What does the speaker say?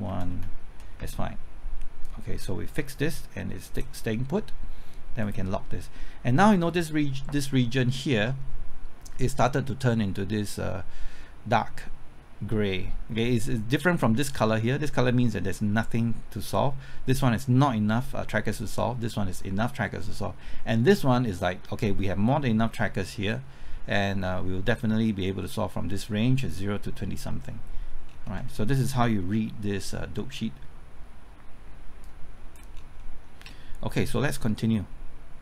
1 is fine. Okay, so we fix this and it's staying put. Then we can lock this. And now you notice this region here, it started to turn into this dark gray. Okay, it's different from this color here. This color means that there's nothing to solve. This one is not enough trackers to solve. This one is enough trackers to solve. And this one is like, okay, we have more than enough trackers here, and we will definitely be able to solve from this range of 0 to 20 something. All right, so this is how you read this dope sheet. Okay, so let's continue.